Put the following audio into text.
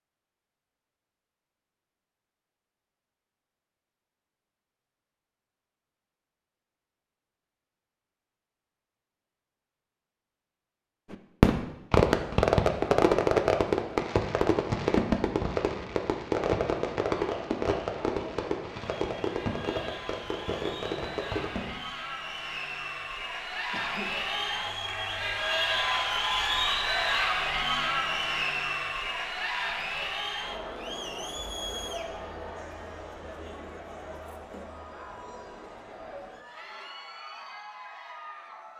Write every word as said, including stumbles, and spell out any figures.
(no speech)